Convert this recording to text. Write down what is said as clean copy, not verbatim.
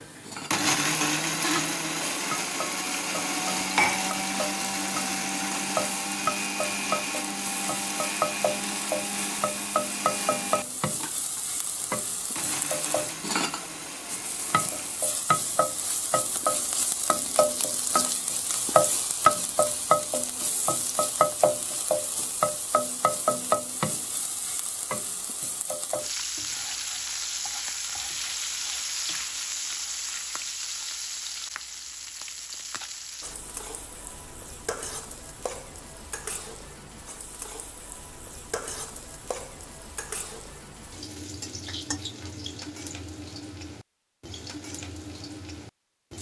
(no speech)